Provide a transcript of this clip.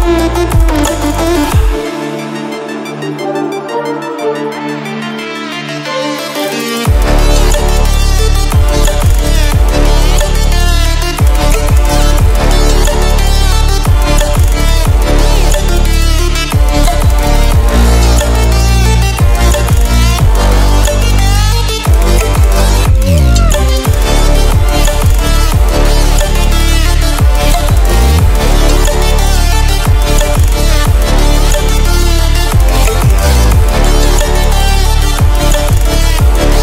(no speech)